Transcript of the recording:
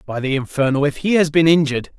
by the Infernal if he has been injured.